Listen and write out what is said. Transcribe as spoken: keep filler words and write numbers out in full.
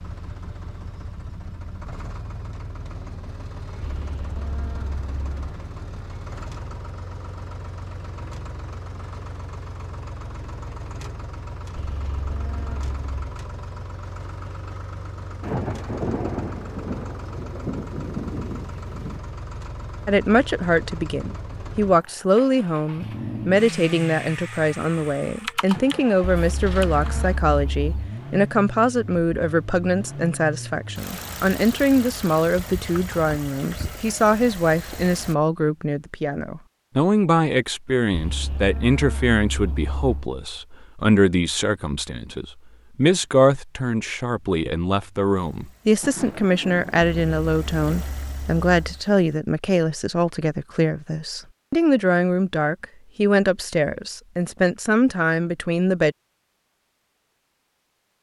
Had it much at heart to begin. He walked slowly home, meditating that enterprise on the way, and thinking over Mister Verloc's psychology in a composite mood of repugnance and satisfaction. On entering the smaller of the two drawing rooms, he saw his wife in a small group near the piano. Knowing by experience that interference would be hopeless under these circumstances, Miss Garth turned sharply and left the room. The assistant commissioner added in a low tone, "I'm glad to tell you that Michaelis is altogether clear of this." Finding the drawing room dark, he went upstairs and spent some time between the bed